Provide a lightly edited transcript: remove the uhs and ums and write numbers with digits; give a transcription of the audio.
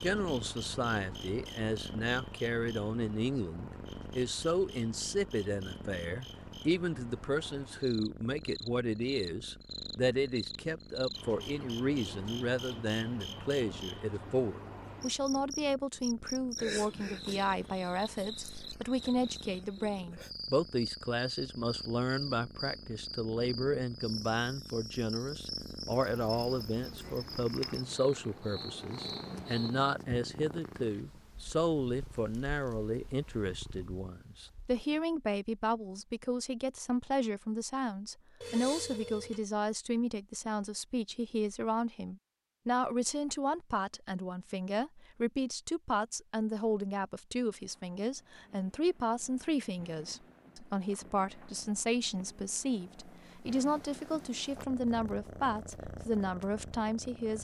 General society, as now carried on in England, is so insipid an affair, even to the persons who make it what it is, that it is kept up for any reason rather than the pleasure it affords. We shall not be able to improve the working of the eye by our efforts, but we can educate the brain. Both these classes must learn by practice to labor and combine for generous, or at all events for public and social purposes, and not as hitherto solely for narrowly interested ones. The hearing baby babbles because he gets some pleasure from the sounds, and also because he desires to imitate the sounds of speech he hears around him. Now return to 1 pat and 1 finger, repeat 2 pats and the holding up of 2 of his fingers, and 3 pats and 3 fingers. On his part, the sensations perceived. It is not difficult to shift from the number of pats to the number of times he hears